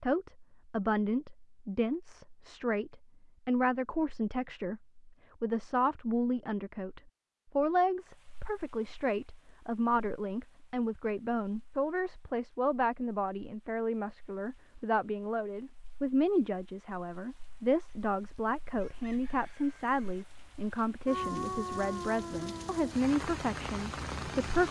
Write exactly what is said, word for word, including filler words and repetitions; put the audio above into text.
Coat, abundant, dense, straight, and rather coarse in texture, with a soft woolly undercoat. Forelegs, perfectly straight, of moderate length, and with great bone. Shoulders placed well back in the body and fairly muscular, without being loaded. With many judges, however, this dog's black coat handicaps him sadly in competition with his red brethren, or has many perfections, the perfect